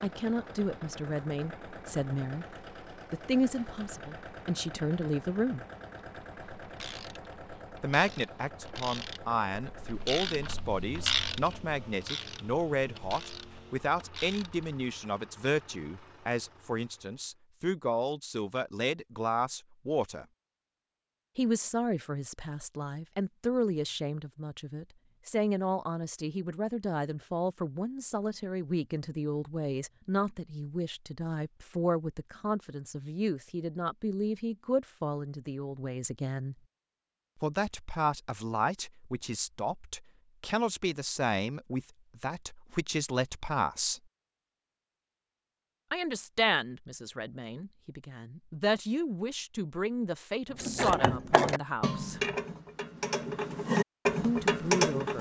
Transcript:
"I cannot do it, Mr. Redmain," said Mary. "The thing is impossible," and she turned to leave the room. The magnet acts upon iron through all dense bodies, not magnetic nor red hot, without any diminution of its virtue, as, for instance, through gold, silver, lead, glass, water. He was sorry for his past life, and thoroughly ashamed of much of it, saying in all honesty he would rather die than fall for one solitary week into the old ways. Not that he wished to die, for with the confidence of youth he did not believe he could fall into the old ways again. For that part of light which is stopped cannot be the same with that which is let pass. "I understand, Mrs. Redmain," he began, "that you wish to bring the fate of Sodom upon the house." To brood over